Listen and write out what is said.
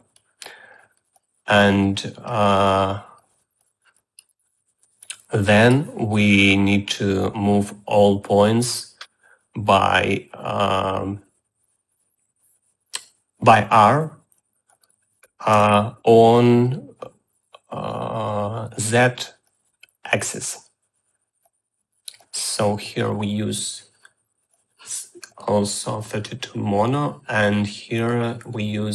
And then we need to move all points by R on Z axis. So here we use also 32 mono, and here we use